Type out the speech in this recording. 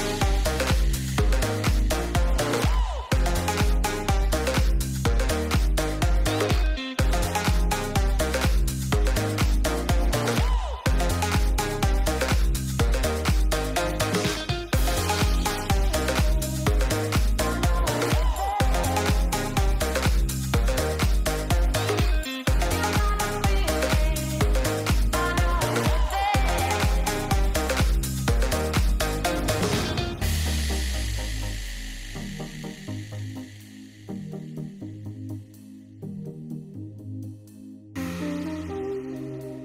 (no speech)